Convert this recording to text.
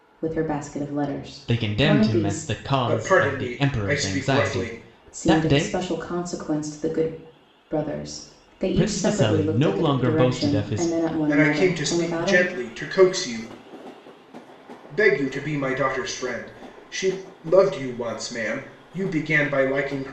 with her basket of letters. They condemned him as the cause of the Emperor's anxiety. That day, special consequence to the good brothers. They each separately looked no longer boasted of his. And I came to speak gently, to coax you, beg you to be my daughter's friend. She loved you once, ma'am. You began by liking